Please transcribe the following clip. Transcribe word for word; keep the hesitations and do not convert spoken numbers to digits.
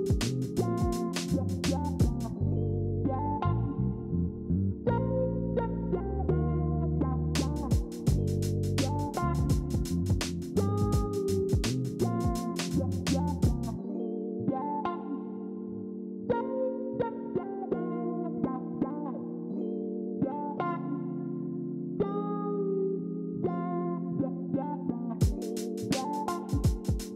(no speech)